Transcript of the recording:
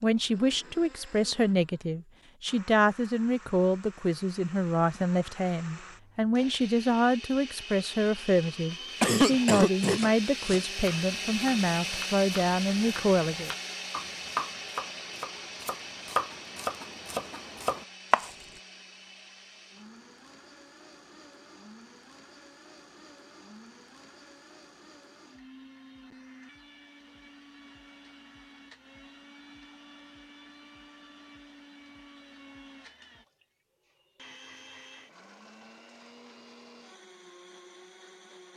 When she wished to express her negative, she darted and recoiled the quizzes in her right and left hand, and when she desired to express her affirmative, she nodding made the quiz pendant from her mouth flow down and recoil again.